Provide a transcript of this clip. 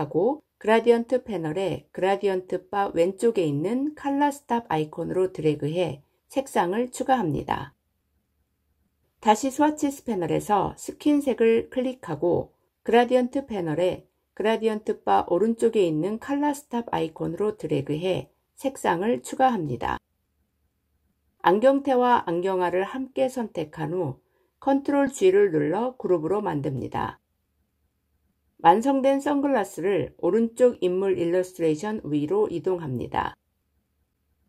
하고 그라디언트 패널의 그라디언트 바 왼쪽에 있는 컬러 스탑 아이콘으로 드래그해 색상을 추가합니다. 다시 스와치스 패널에서 스킨색을 클릭하고 그라디언트 패널의 그라디언트 바 오른쪽에 있는 컬러 스탑 아이콘으로 드래그해 색상을 추가합니다. 안경테와 안경알을 함께 선택한 후 컨트롤 G를 눌러 그룹으로 만듭니다. 완성된 선글라스를 오른쪽 인물 일러스트레이션 위로 이동합니다.